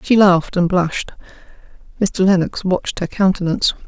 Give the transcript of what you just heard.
She laughed and blushed. Mr. Lennox watched her countenance.